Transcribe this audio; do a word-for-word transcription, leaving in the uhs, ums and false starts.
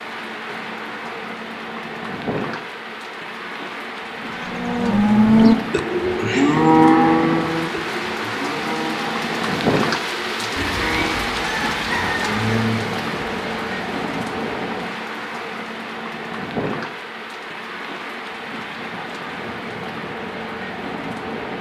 (no speech)